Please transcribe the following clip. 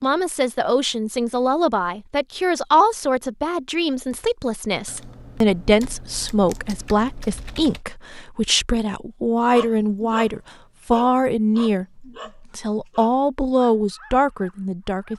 Mama says the ocean sings a lullaby that cures all sorts of bad dreams and sleeplessness. And a dense smoke as black as ink, which spread out wider and wider, far and near, till all below was darker than the darkest